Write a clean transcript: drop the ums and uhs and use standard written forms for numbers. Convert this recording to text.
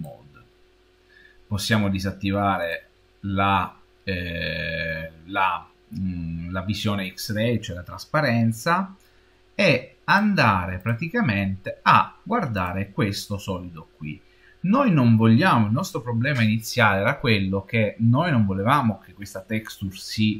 mode. Possiamo disattivare la visione X-ray, cioè la trasparenza, e andare praticamente a guardare questo solido qui. Noi non vogliamo, il nostro problema iniziale era quello che noi non volevamo che questa texture si